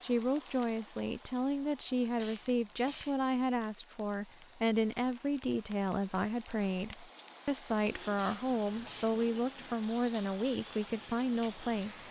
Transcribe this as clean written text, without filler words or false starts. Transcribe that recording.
she wrote joyously, telling that she had received just what I had asked for, and in every detail as I had prayed. A site for our home, though we looked for more than a week, we could find no place.